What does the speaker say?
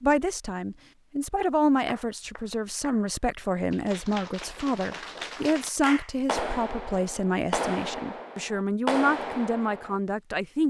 By this time, in spite of all my efforts to preserve some respect for him as Margaret's father, he had sunk to his proper place in my estimation. Sherman, you will not condemn my conduct, I think.